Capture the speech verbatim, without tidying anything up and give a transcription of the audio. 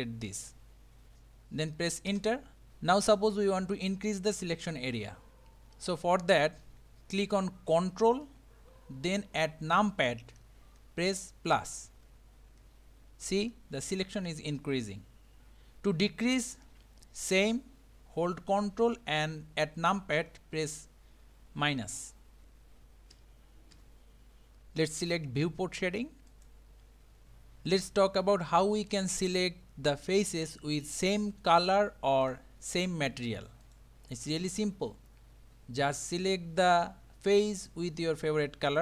this. Then press enter. Now suppose we want to increase the selection area. So for that, click on Control, then at numpad press plus. See, the selection is increasing. To decrease, same, hold Control and at numpad press minus. Let's select viewport shading. Let's talk about how we can select the faces with same color or same material. It's really simple. Just select the face with your favorite color.